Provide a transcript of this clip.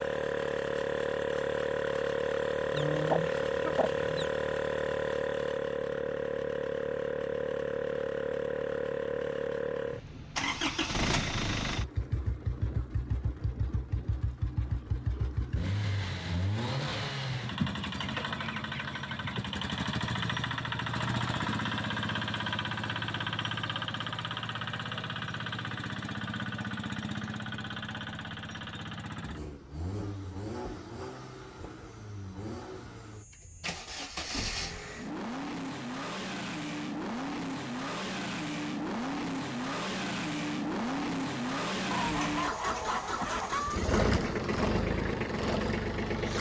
(no speech)